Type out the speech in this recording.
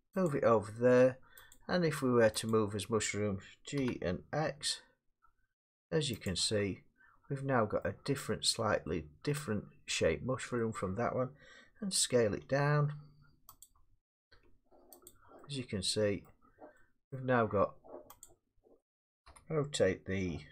move it over there, and if we were to move as mushroom G and X, as you can see, we've now got a different, slightly different shaped mushroom from that one. And scale it down. As you can see, we've now got, rotate the